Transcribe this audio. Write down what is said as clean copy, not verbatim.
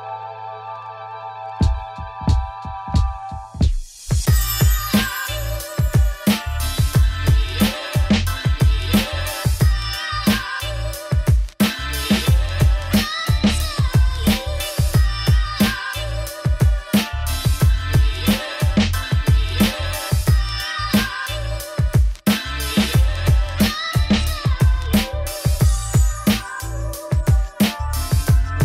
(no speech)